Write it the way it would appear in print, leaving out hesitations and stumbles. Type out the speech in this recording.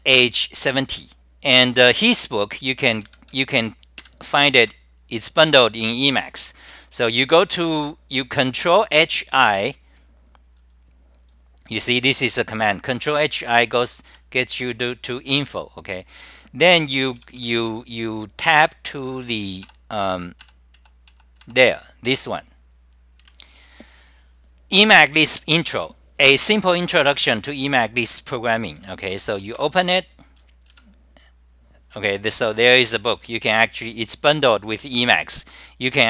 age 70. And his book, you can find it. It's bundled in Emacs. So you Control HI. You see, this is a command. Control HI gets you to info. Okay. Then you tap to the this one. Emacs Lisp intro. A simple introduction to Emacs Lisp programming. Okay, so you open it. Okay, so there is a book. You can actually, it's bundled with Emacs. You can